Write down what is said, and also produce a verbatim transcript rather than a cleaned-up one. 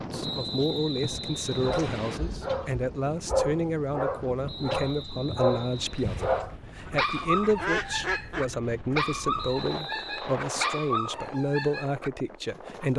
of more or less considerable houses, and at last, turning around a corner, we came upon a large piazza, at the end of which was a magnificent building of a strange but noble architecture, and